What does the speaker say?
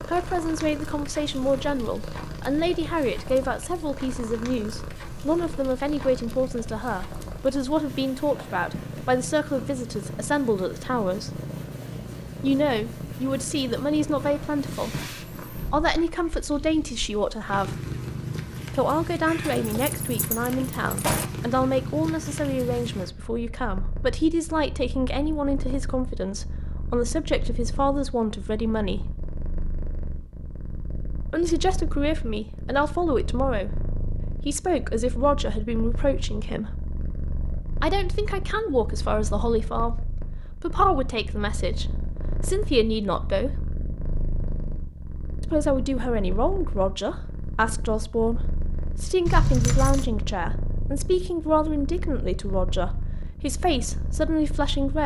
Her presence made the conversation more general, and Lady Harriet gave out several pieces of news, none of them of any great importance to her, but as what had been talked about by the circle of visitors assembled at the Towers. You know, you would see that money is not very plentiful. Are there any comforts or dainties she ought to have? So I'll go down to Amy next week when I'm in town, and I'll make all necessary arrangements before you come. But he disliked taking anyone into his confidence on the subject of his father's want of ready money. Only suggest a career for me, and I'll follow it tomorrow. He spoke as if Roger had been reproaching him. I don't think I can walk as far as the Holly Farm. Papa would take the message. Cynthia need not go. Suppose I would do her any wrong, Roger? Asked Osborne, sitting up in his lounging chair and speaking rather indignantly to Roger, his face suddenly flushing red.